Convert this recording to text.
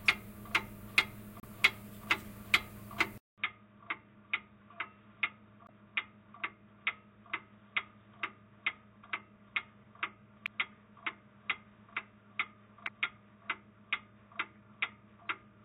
(no speech)